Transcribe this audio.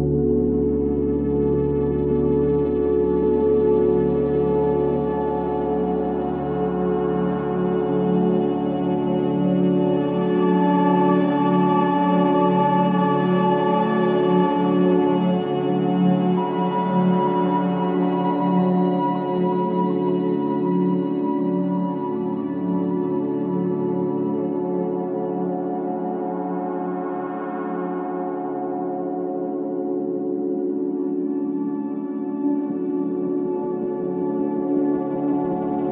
(no speech)